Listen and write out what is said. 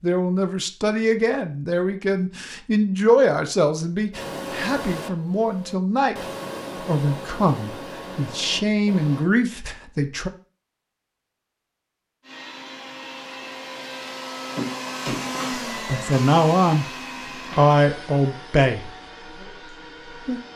There we'll never study again. There we can enjoy ourselves and be happy from morn till night. Overcome with shame and grief, they try. But from now on, I obey.